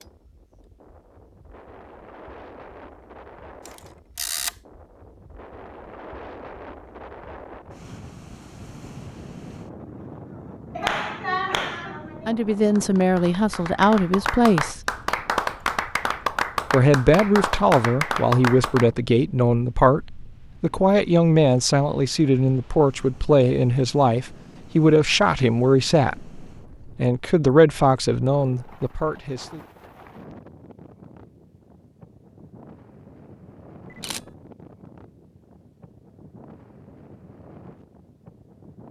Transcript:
Underby then summarily hustled out of his place. For had Bad Rufe Tolliver, while he whispered at the gate, known the part, the quiet young man silently seated in the porch would play in his life, he would have shot him where he sat. And could the Red Fox have known the part his sleep...